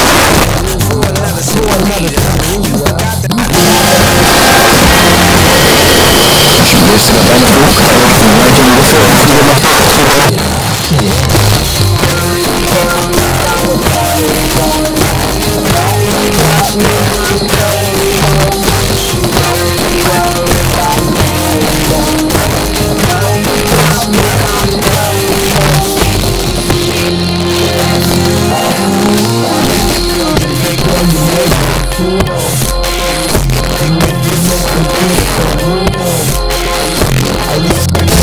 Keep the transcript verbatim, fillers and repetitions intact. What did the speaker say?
(no speech)